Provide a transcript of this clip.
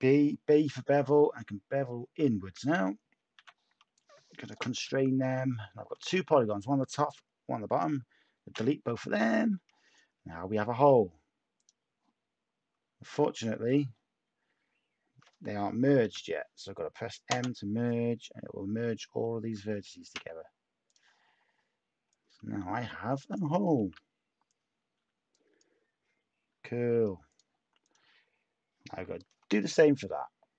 B for bevel. I can bevel inwards now. I'm going to constrain them. I've got 2 polygons, one on the top, one on the bottom. Delete both of them. Now we have a hole. Unfortunately, they aren't merged yet, so I've got to press M to merge, and it will merge all of these vertices together. So now I have a hole. Cool. I've got to do the same for that.